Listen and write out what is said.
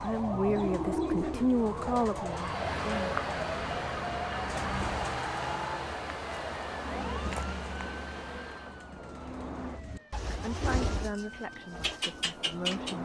I'm weary of this continual call of mine. I'm trying to turn reflections of emotion.